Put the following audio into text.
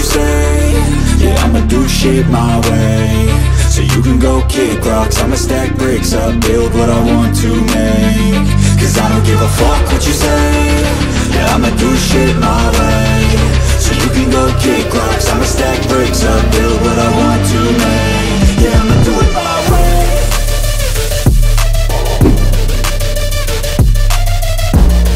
say, yeah, I'ma do shit my way. So you can go kick rocks, I'ma stack bricks up, build what I want to make. Cause I don't give a fuck what you say, yeah, I'ma do shit my way. So you can go kick rocks, I'ma stack bricks up, build what I want to make. Yeah, I'ma do it my way.